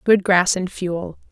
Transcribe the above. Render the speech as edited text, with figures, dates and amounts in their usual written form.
good grass and fuel.